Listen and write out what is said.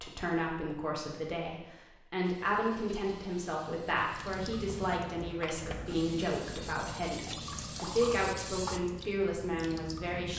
to turn up in the course of the day, and Adam contented himself with that, for he disliked any risk of being joked about Hetty. The big, outspoken, fearless man was very